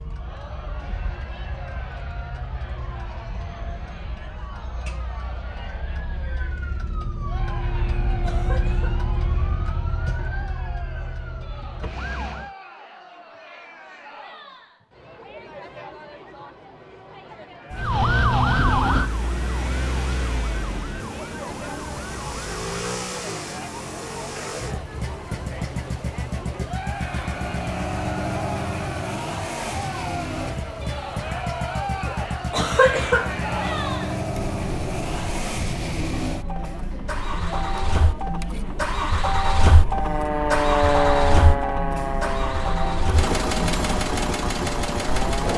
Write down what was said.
(no speech)